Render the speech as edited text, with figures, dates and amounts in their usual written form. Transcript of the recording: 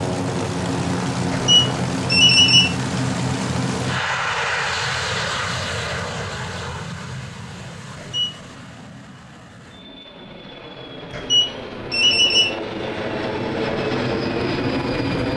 (no speech)